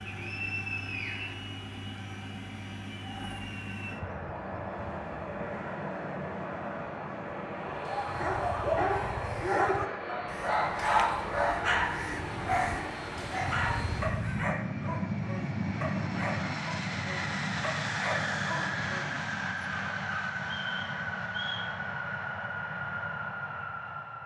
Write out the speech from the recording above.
(no speech)